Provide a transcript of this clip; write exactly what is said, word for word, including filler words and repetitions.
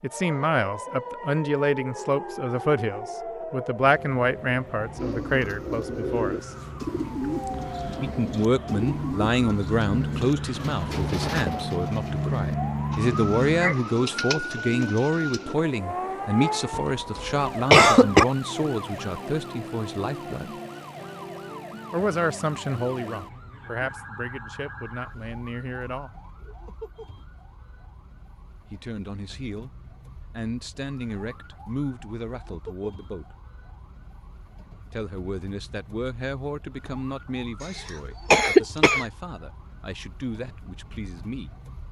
It seemed miles up the undulating slopes of the foothills, with the black and white ramparts of the crater close before us. The beaten workman, lying on the ground, closed his mouth with his hand so as not to cry. Is it the warrior who goes forth to gain glory with toiling, and meets a forest of sharp lances and bronze swords which are thirsty for his lifeblood? Or was our assumption wholly wrong? Perhaps the brigand ship would not land near here at all. He turned on his heel, and, standing erect, moved with a rattle toward the boat. Tell her worthiness that were Herhor to become not merely viceroy, but the son of my father, I should do that which pleases me.